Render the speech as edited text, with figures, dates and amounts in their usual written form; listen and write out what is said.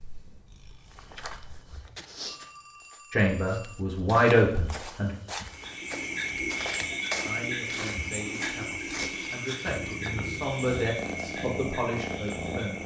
Chamber was wide open and shining upon its aged tapestry and reflected in the sombre depths of the polished oak furniture.